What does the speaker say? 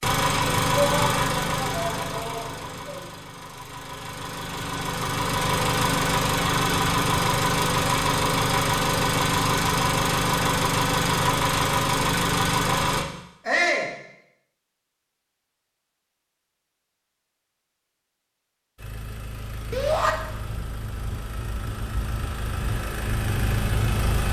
(no speech)